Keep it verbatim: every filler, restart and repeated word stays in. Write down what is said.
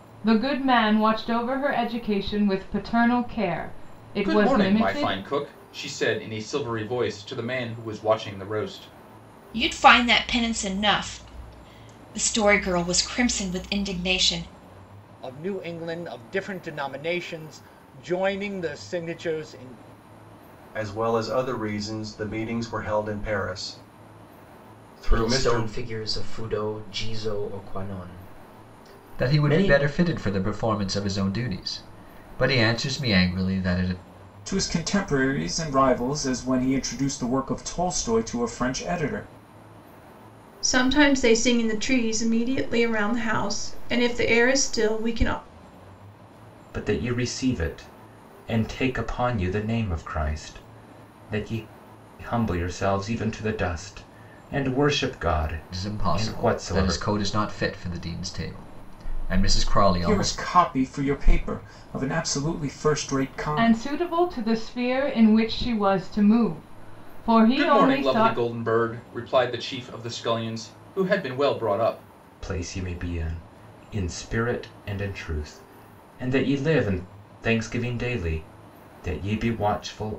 The good man watched over her education with paternal care. It Good was morning, limited... my fine cook, she said in a silvery voice to the man who was watching the roast. You'd find that penance enough. The Story Girl was crimson with indignation. Of New England, of different denominations, joining the signatures in... As well as other reasons, the meetings were held in Paris. Through Mister stone figures of Fudo, Jizo, or Kwanon. That he would Many... be better fitted for the performance of his own duties. But he answers me angrily that it... To his contemporaries and rivals, as when he introduced the work of Tolstoy to a French editor. Sometimes they sing in the trees immediately around the house, and if the air is still, we can... But that ye receive it, and take upon you the name of Christ, that ye humble yourselves even to the dust, and worship God. It is impossible that his coat is not fit for the dean's table. And Missus Crawley almost... Here is copy for your paper, of an absolutely first-rate kind. And suitable to the sphere in which she was to move. For he Good only morning, lovely thought... golden bird, replied the chief of the scullions, who had been well brought up. Place ye may be in, in spirit and in truth, and that ye live in thanksgiving daily, that ye be watchful